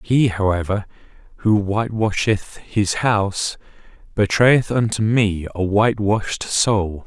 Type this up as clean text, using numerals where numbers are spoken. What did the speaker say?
He, however, who whitewasheth his house, betrayeth unto me a whitewashed soul.